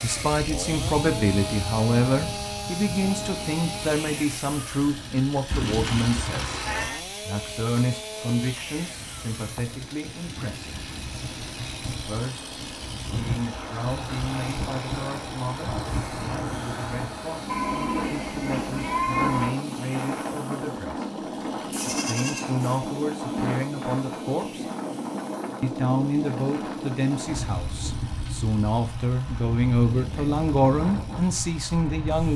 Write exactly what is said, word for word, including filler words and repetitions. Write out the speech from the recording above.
Despite its improbability, however, he begins to think there may be some truth in what the waterman says. Jack's earnest convictions sympathetically impressive. First, seeing a shroud being made by the girl's mother, with the red cross and the letters to remain raised over the dress. The same soon afterwards appearing upon the corpse, is down in the boat at the Dempsey's house, soon after going over to Llangorren and seizing the young